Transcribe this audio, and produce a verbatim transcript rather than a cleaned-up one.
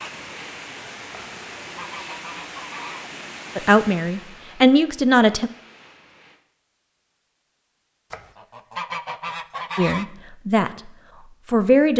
out Mary, and Mewks did not attempt that, for very